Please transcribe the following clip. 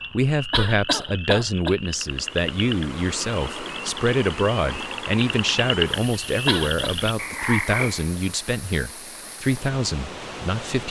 We have perhaps a dozen witnesses that you, yourself, spread it abroad and even shouted almost everywhere about the 3,000 you'd spent here. 3,000, not 50.